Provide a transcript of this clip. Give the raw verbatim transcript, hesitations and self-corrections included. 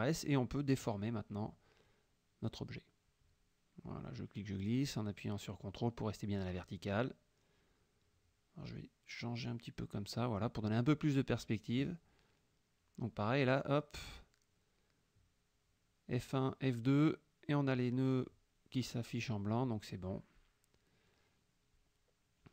Et on peut déformer maintenant notre objet. Voilà, je clique, je glisse en appuyant sur contrôle pour rester bien à la verticale. Alors je vais changer un petit peu comme ça, voilà, pour donner un peu plus de perspective. Donc pareil, là, hop, F un, F deux, et on a les nœuds qui s'affichent en blanc, donc c'est bon.